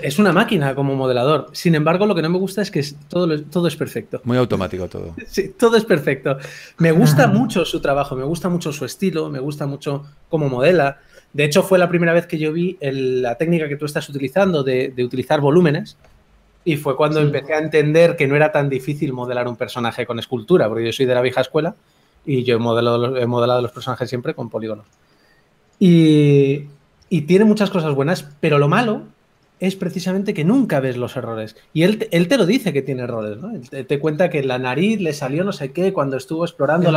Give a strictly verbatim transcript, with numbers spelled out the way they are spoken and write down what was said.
es una máquina como modelador. Sin embargo, lo que no me gusta es que es, todo, todo es perfecto. Muy automático todo. Sí, todo es perfecto. Me gusta mucho su trabajo, me gusta mucho su estilo, me gusta mucho cómo modela. De hecho, fue la primera vez que yo vi el, la técnica que tú estás utilizando de, de utilizar volúmenes. Y fue cuando sí. empecé a entender que no era tan difícil modelar un personaje con escultura, porque yo soy de la vieja escuela y yo he modelado, he modelado los personajes siempre con polígonos. Y, y tiene muchas cosas buenas, pero lo malo es precisamente que nunca ves los errores. Y él, él te lo dice que tiene errores, ¿no? Él te, te cuenta que la nariz le salió no sé qué cuando estuvo explorando la